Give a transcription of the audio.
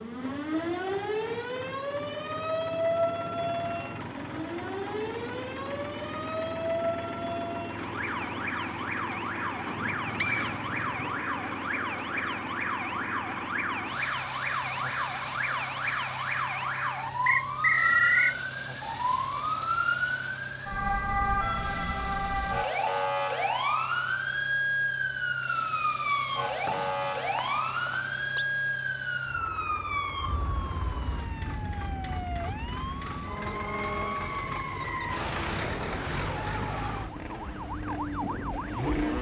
(no speech)